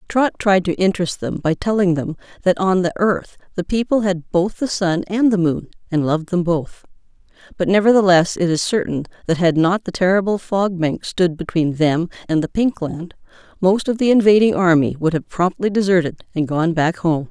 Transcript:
Trott tried to interest them by telling them that on the earth the people had both the sun and the moon, and loved them both. But nevertheless it is certain that had not the terrible fog bank stood between them and the Pink Land, most of the invading army would have promptly deserted and gone back home.